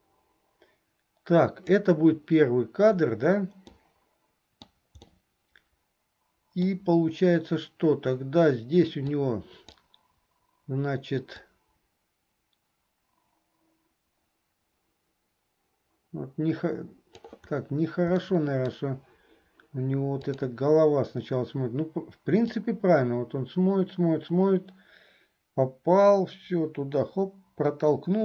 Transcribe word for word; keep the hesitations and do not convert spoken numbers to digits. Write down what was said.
Так, это будет первый кадр, да? И получается, что тогда здесь у него, значит, вот не, так, нехорошо, наверное, что у него вот эта голова сначала смотрит. Ну, в принципе, правильно. Вот он смотрит, смотрит, смотрит. Попал, все туда, хоп, протолкнул.